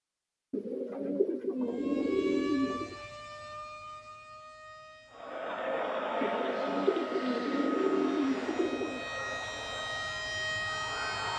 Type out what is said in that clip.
(no speech)